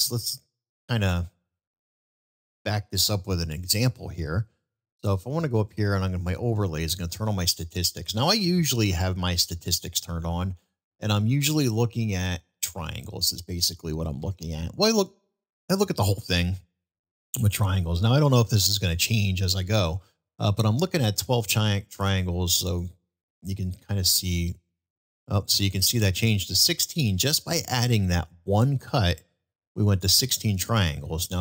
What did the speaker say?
let's kind of back this up with an example here. So if I want to go up here and I'm going to my overlays, I'm going to turn on my statistics. Now I usually have my statistics turned on, and I'm usually looking at triangles is basically what I'm looking at. Well, I look at the whole thing with triangles. Now I don't know if this is going to change as I go, but I'm looking at 12 triangles. So you can kind of see, so you can see that change to 16 just by adding that one cut. We went to 16 triangles. Now